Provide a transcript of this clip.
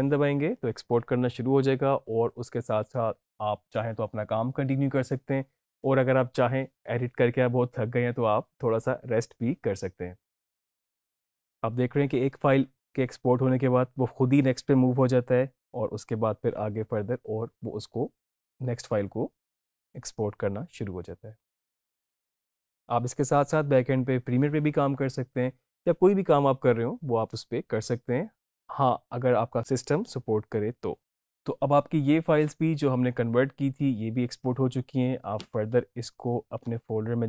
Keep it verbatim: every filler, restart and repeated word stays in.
दबाएंगे तो एक्सपोर्ट करना शुरू हो जाएगा और उसके साथ साथ आप चाहें तो अपना काम कंटिन्यू कर सकते हैं, और अगर आप चाहें एडिट करके आप बहुत थक गए हैं तो आप थोड़ा सा रेस्ट भी कर सकते हैं। आप देख रहे हैं कि एक फ़ाइल के एक्सपोर्ट होने के बाद वो खुद ही नेक्स्ट पे मूव हो जाता है और उसके बाद फिर आगे फर्दर और वो उसको नेक्स्ट फाइल को एक्सपोर्ट करना शुरू हो जाता है। आप इसके साथ साथ बैकएंड पे प्रीमियर पे भी काम कर सकते हैं, या कोई भी काम आप कर रहे हो वो आप उस पर कर सकते हैं, हाँ अगर आपका सिस्टम सपोर्ट करे तो। तो अब आपकी ये फाइल्स भी जो हमने कन्वर्ट की थी ये भी एक्सपोर्ट हो चुकी हैं। आप फर्दर इसको अपने फोल्डर में